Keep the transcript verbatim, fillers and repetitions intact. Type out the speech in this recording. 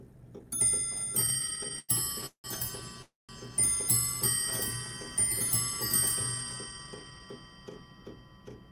(no speech)